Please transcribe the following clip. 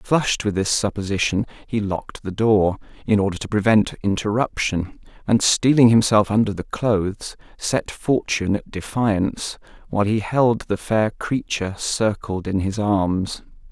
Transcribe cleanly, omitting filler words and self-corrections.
Flushed with this supposition, he locked the door, in order to prevent interruption, and stealing himself under the clothes, set fortune at defiance, while he held the fair creature circled in his arms.